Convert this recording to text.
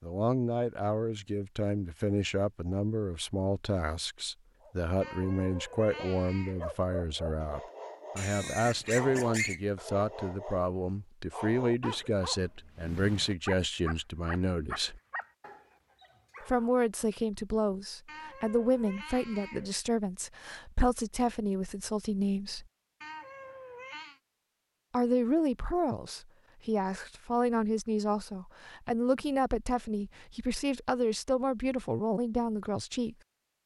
The long night hours give time to finish up a number of small tasks. The hut remains quite warm though the fires are out. I have asked everyone to give thought to the problem, to freely discuss it, and bring suggestions to my notice. From words they came to blows, and the women, frightened at the disturbance, pelted Tiffany with insulting names. "Are they really pearls?" he asked, falling on his knees also, and looking up at Tiffany, he perceived others still more beautiful rolling down the girl's cheek.